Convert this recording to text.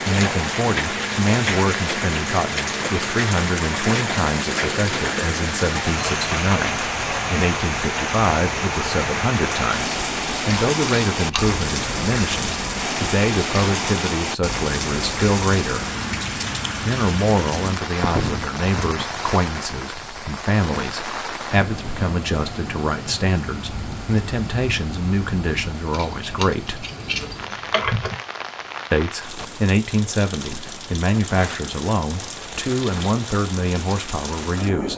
Nathan 40, man's work in spinning cotton was 320 times as effective as in 1769. In 1855, it was 700 times. And though the rate of improvement is diminishing, today the productivity of such labor is still greater. Men are moral under the eyes of their neighbors, acquaintances, and families. Habits become adjusted to right standards, and the temptations of new conditions are always great. In 1870, in manufactures alone, 2 1/3 million horsepower were used.